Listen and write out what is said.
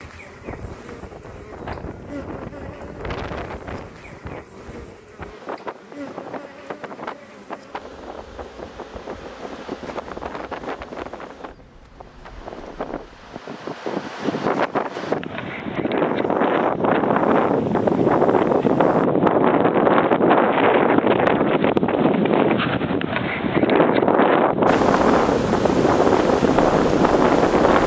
(no speech)